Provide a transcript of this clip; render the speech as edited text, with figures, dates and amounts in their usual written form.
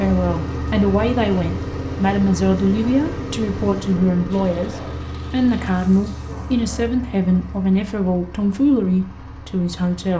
Farewell." And away they went, Mademoiselle d'Oliva to report to her employers, and the Cardinal in a seventh heaven of ineffable tomfoolery to his hotel.